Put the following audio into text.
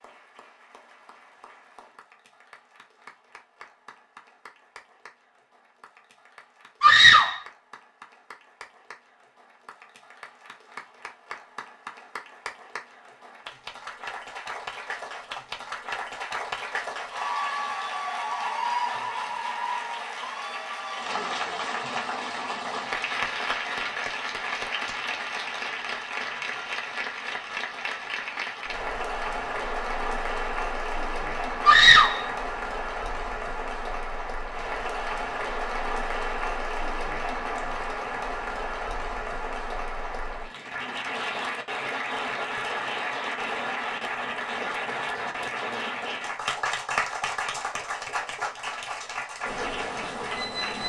(no speech)